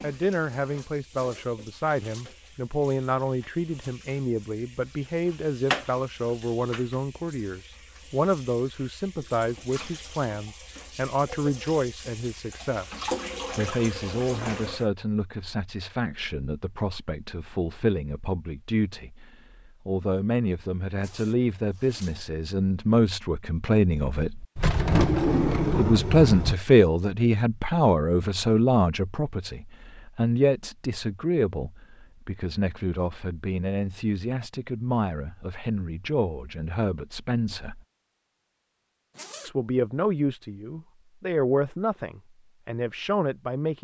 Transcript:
At dinner, having placed Balashëv beside him, Napoleon not only treated him amiably, but behaved as if Balashëv were one of his own courtiers, one of those who sympathized with his plans and ought to rejoice at his success. Their faces all had a certain look of satisfaction at the prospect of fulfilling a public duty, although many of them had had to leave their businesses and most were complaining of it. It was pleasant to feel that he had power over so large a property, and yet disagreeable, because Nekhludoff had been an enthusiastic admirer of Henry George and Herbert Spencer. This will be of no use to you. They are worth nothing, and have shown it by making